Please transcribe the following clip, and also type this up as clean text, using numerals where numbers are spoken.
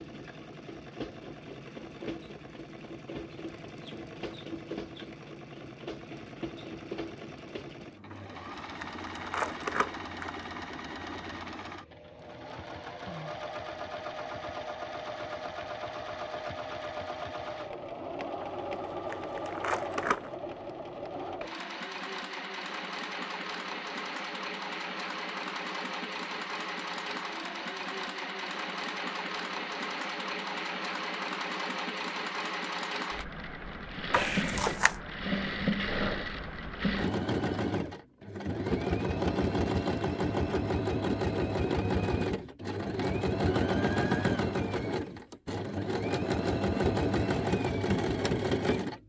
(no speech)